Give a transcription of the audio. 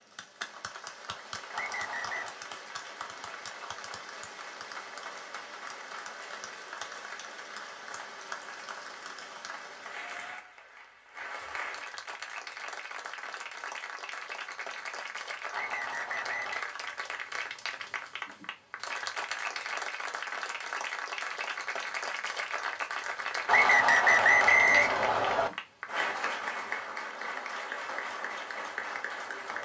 (no speech)